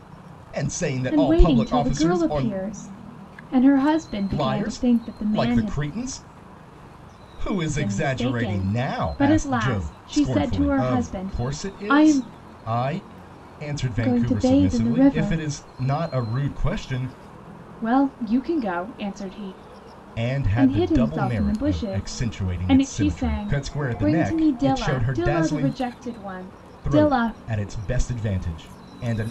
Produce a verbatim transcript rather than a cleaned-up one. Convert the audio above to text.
and saying that and all public till officers the girl appears, are and her husband began liars, to think that the man like the Cretans. Who is exaggerating mistaken. now? But at last, Job, she said to her of husband, course it is. I am I, answered Vancouver submissively. If it is not a rude question. Well, you can go, answered he. And had and the double merit of accentuating and its symmetry. Sang, cut square at the neck, it showed her Dilla, dazzling the rejected one. Throat Dilla. at its best advantage, and an